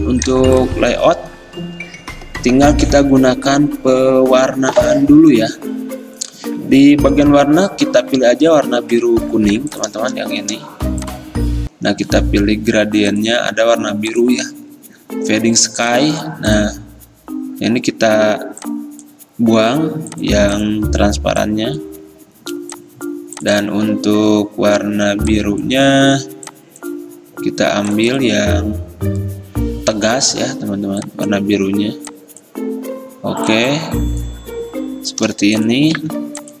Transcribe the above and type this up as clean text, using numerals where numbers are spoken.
Untuk layout tinggal kita gunakan pewarnaan dulu ya. Di bagian warna kita pilih aja warna biru kuning teman-teman, yang ini. Nah, kita pilih gradiennya ada warna biru ya, fading sky. Nah, ini kita buang yang transparannya, dan untuk warna birunya kita ambil yang tegas ya teman-teman, warna birunya. Oke, seperti ini.